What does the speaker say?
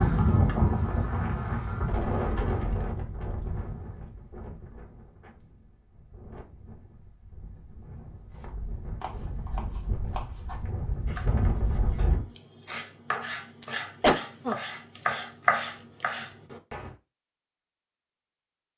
(no speech)